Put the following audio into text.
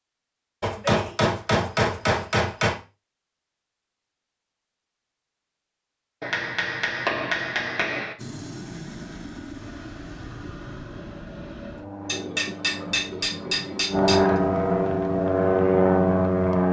(no speech)